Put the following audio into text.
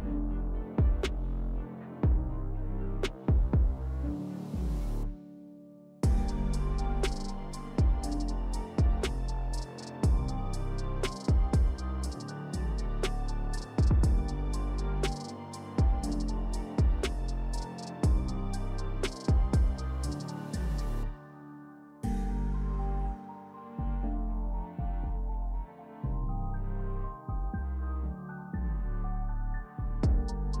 (no speech)